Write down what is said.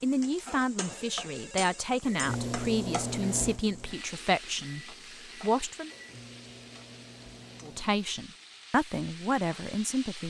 In the Newfoundland fishery, they are taken out previous to incipient putrefaction, washed from nothing whatever in sympathy.